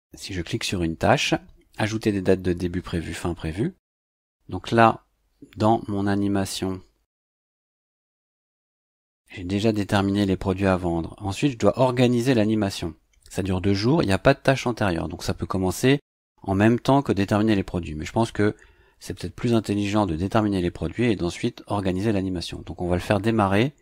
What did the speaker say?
si je clique sur une tâche, ajouter des dates de début prévues, fin prévues. Donc là, dans mon animation, j'ai déjà déterminé les produits à vendre. Ensuite, je dois organiser l'animation. Ça dure 2 jours, il n'y a pas de tâche antérieure. Donc ça peut commencer en même temps que déterminer les produits. Mais je pense que c'est peut-être plus intelligent de déterminer les produits et d'ensuite organiser l'animation. Donc on va le faire démarrer